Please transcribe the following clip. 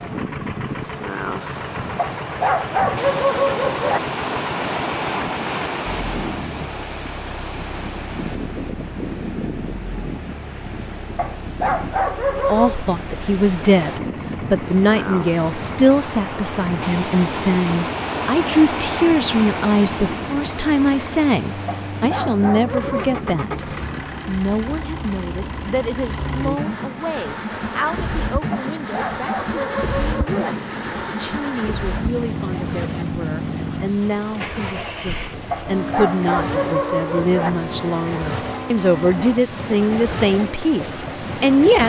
All thought that he was dead, but the nightingale still sat beside him and sang. I drew tears from your eyes the first time I sang. I shall never forget that. No one had noticed that it had flown away out of the open window back to its green woods. The Chinese were really fond of their emperor, and now he was sick and could not, it was said, live much longer. Times over did it sing the same piece, and yet